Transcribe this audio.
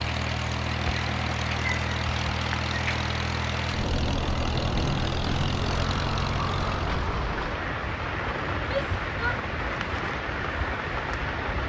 (no speech)